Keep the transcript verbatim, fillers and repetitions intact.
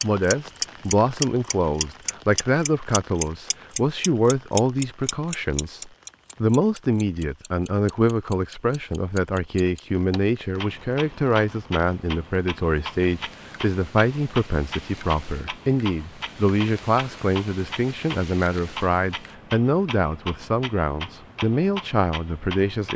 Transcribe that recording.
Modeste blossomed and closed, like that of Catullus. Was she worth all these precautions? The most immediate and unequivocal expression of that archaic human nature which characterizes man in the predatory stage is the fighting propensity proper. Indeed, the leisure class claims the distinction as a matter of pride, and no doubt with some grounds. The male child of predaceous